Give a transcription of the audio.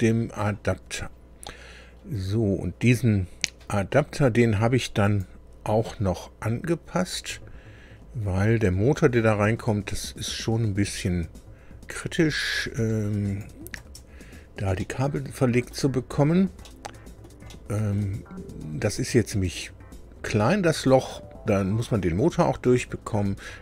dem Adapter. So, und diesen Adapter, den habe ich dann auch noch angepasst, weil der Motor, der da reinkommt, das ist schon ein bisschen kritisch, da die Kabel verlegt zu bekommen. Das ist jetzt ziemlich klein, das Loch. Dann muss man den Motor auch durchbekommen.